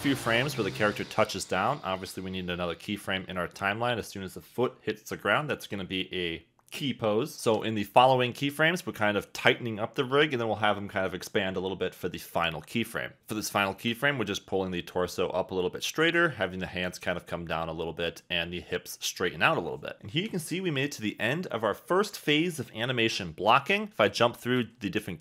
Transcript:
few frames where the character touches down. Obviously, we need another keyframe in our timeline. As soon as the foot hits the ground, that's going to be a key pose. So in the following keyframes, we're kind of tightening up the rig, and then we'll have them kind of expand a little bit for the final keyframe. For this final keyframe, we're just pulling the torso up a little bit straighter, having the hands kind of come down a little bit, and the hips straighten out a little bit. And here you can see we made it to the end of our first phase of animation blocking. If I jump through the different